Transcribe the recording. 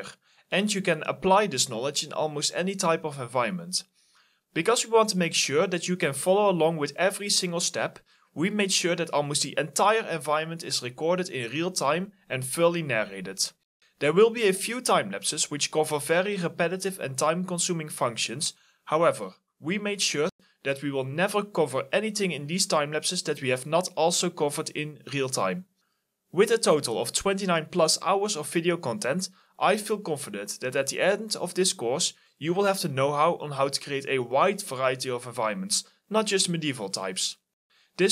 and you can apply this knowledge in almost any type of environment. Because we want to make sure that you can follow along with every single step, we made sure that almost the entire environment is recorded in real time and fully narrated. There will be a few time lapses which cover very repetitive and time consuming functions. However, we made sure that we will never cover anything in these time lapses that we have not also covered in real time. With a total of 29 plus hours of video content, I feel confident that at the end of this course you will have the know-how on how to create a wide variety of environments, not just medieval types. This